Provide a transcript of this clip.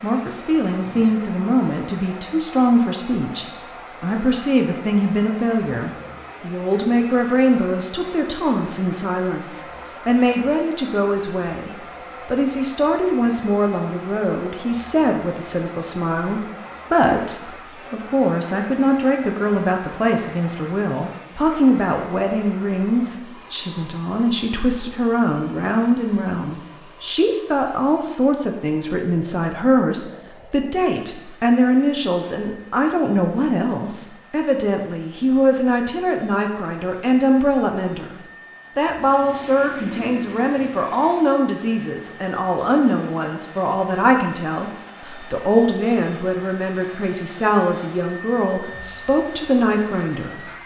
Margaret's feelings seemed for the moment to be too strong for speech. I perceived the thing had been a failure. The old maker of rainbows took their taunts in silence, and made ready to go his way. But as he started once more along the road, he said with a cynical smile, "But, of course, I could not drag the girl about the place against her will." Talking about wedding rings, she went on as she twisted her own round and round. "She's got all sorts of things written inside hers, the date and their initials and I don't know what else." Evidently, he was an itinerant knife grinder and umbrella mender. "That bottle, sir, contains a remedy for all known diseases and all unknown ones, for all that I can tell." The old man, who had remembered Crazy Sal as a young girl, spoke to the knife grinder.